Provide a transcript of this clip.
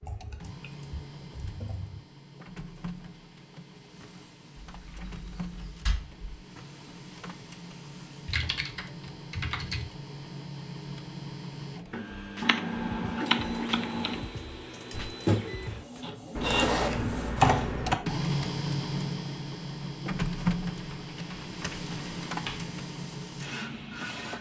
(no speech)